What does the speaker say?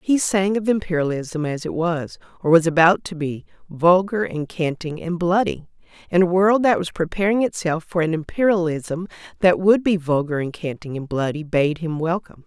He sang of imperialism as it was, or was about to be, vulgar and canting and bloody. In a world that was preparing itself for an imperialism that would be vulgar and canting and bloody bade him welcome.